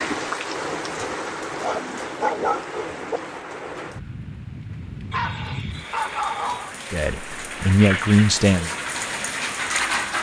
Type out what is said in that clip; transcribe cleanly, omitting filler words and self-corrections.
Dead, and yet Green stands.